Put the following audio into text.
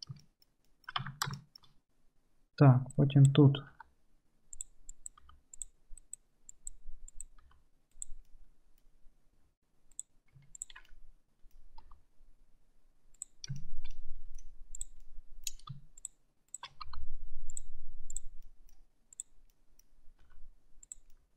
Так, потім тут.